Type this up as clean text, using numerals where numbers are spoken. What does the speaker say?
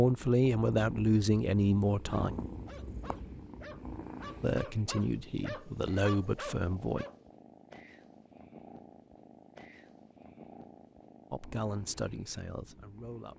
mournfully and without losing any more time. "There," continued he, with a low but firm voice. "Topgallant studding sails, and roll up